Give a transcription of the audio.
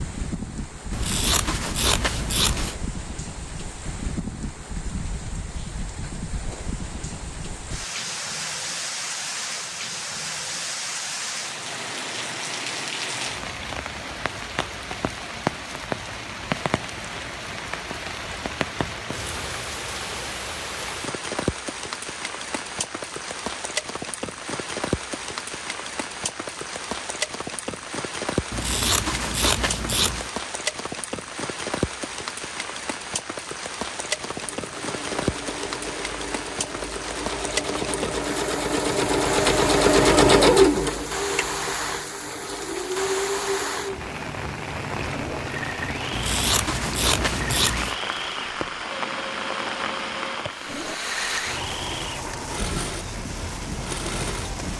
(no speech)